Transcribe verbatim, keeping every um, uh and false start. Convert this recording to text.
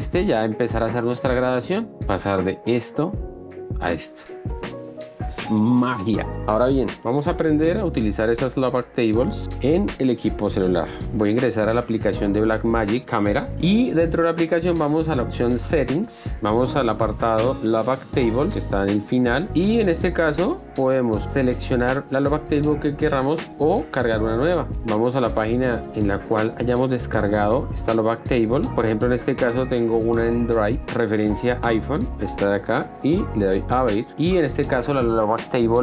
Este ya empezar a hacer nuestra gradación, pasar de esto a esto. Es magia. Ahora bien, vamos a aprender a utilizar esas Lovac tables en el equipo celular. Voy a ingresar a la aplicación de Blackmagic Camera y dentro de la aplicación vamos a la opción Settings, vamos al apartado Lovac Table que está en el final y en este caso podemos seleccionar la Lovac Table que queramos o cargar una nueva. Vamos a la página en la cual hayamos descargado esta Lovac Table. Por ejemplo, en este caso tengo una en Drive, referencia iPhone, esta de acá, y le doy a abrir y en este caso la Lovac Table